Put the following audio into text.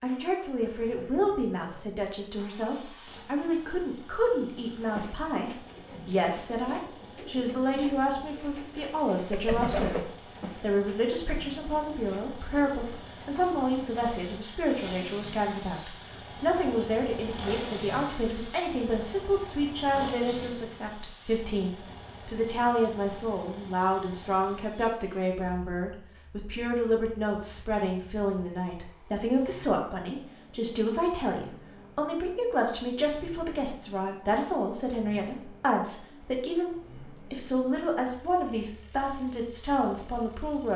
"I'm dreadfully afraid it will be mouse," said Duchess to herself. "I really couldn't eat mouse pie." "Yes," said I, "she is the lady who asked me for the olives at your last wedding." There were religious pictures upon the bureau, prayer books, and some volumes of essays of a spiritual nature were scattered about. Nothing was there to indicate that the occupant was anything but a simple, sweet child of innocence except 15. To the tally of my soul, loud and strong, kept up the gray brown bird, with pure deliberate notes spreading, filling the night. "Nothing of the sort, Bunny. Just do as I tell you. Only bring your gloves to me just before the guests arrive. That is all," said Henriette. "Adds, that even if so little as one of these fastens its talons upon the poor rose